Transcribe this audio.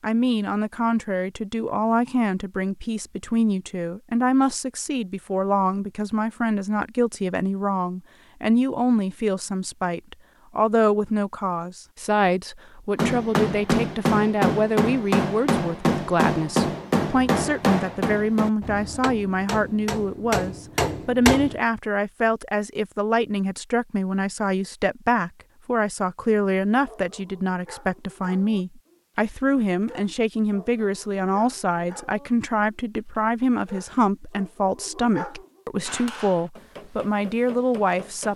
I mean, on the contrary, to do all I can to bring peace between you two, and I must succeed before long, because my friend is not guilty of any wrong, and you only feel some spite, although with no cause. Besides, what trouble did they take to find out whether we read Wordsworth with gladness? Quite certain that the very moment I saw you my heart knew who it was, but a minute after I felt as if the lightning had struck me when I saw you step back, for I saw clearly enough that you did not expect to find me. I threw him, and shaking him vigorously on all sides, I contrived to deprive him of his hump and false stomach. It was too full, but my dear little wife supped